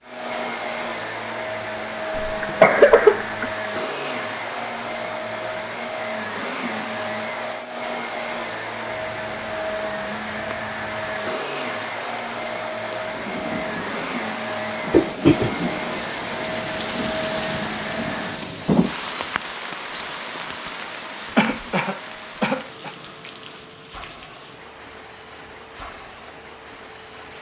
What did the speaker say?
(no speech)